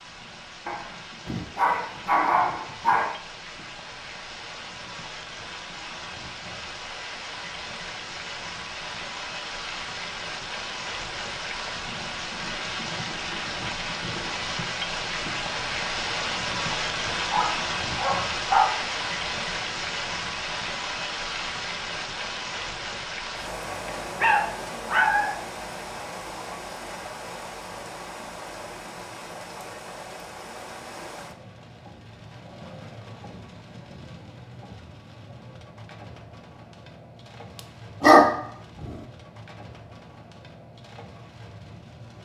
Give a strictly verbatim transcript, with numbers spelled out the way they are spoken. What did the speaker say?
(no speech)